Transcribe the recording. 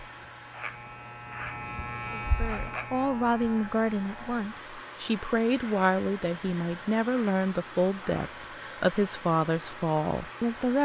birds, all robbing the garden at once. She prayed wildly that he might never learn the full depth of his father's fall.